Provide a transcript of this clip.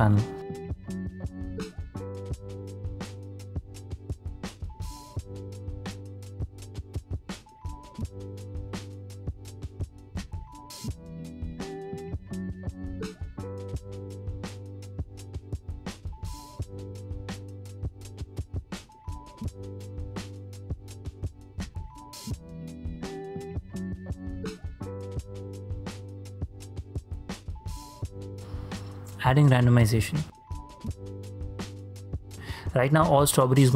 Adding randomization. Right now all strawberries